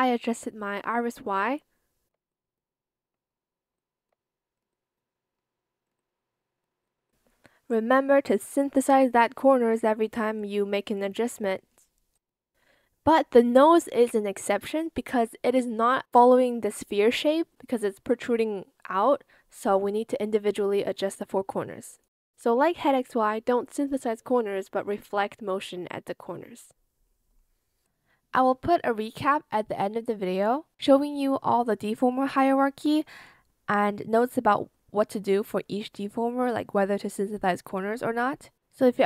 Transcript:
I adjusted my RSY. Remember to synthesize that corners every time you make an adjustment. But the nose is an exception because it is not following the sphere shape because it's protruding out, so we need to individually adjust the 4 corners. So like head XY, don't synthesize corners but reflect motion at the corners. I will put a recap at the end of the video showing you all the deformer hierarchy and notes about what to do for each deformer, like whether to synthesize corners or not. So if you're